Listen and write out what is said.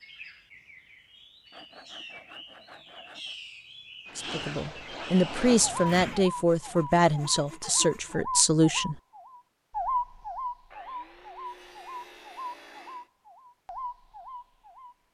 Despicable. And the priest from that day forth forbade himself to search for its solution.